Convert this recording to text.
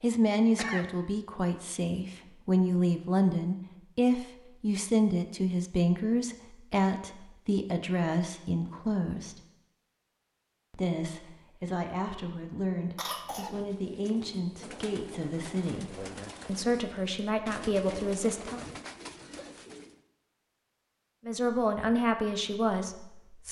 His manuscript will be quite safe when you leave London if you send it to his bankers at the address enclosed. This, as I afterward learned, was one of the ancient gates of the city. In search of her, she might not be able to resist help. Miserable and unhappy as she was,